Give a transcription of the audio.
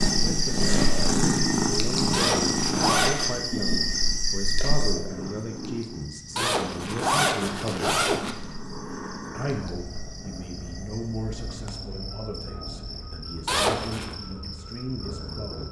quite young, for his father and brother Cadence said that he would recover. I hope he may be no more successful in other things than he is able to string his bow